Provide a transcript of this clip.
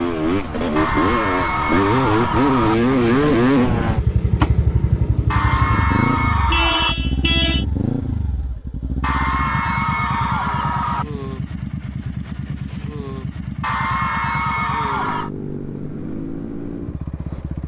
(no speech)